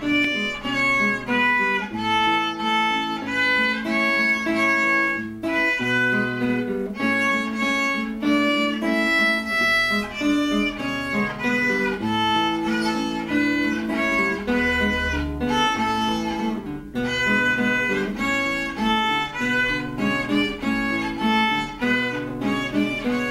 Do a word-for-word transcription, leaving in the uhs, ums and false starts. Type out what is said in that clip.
(no speech)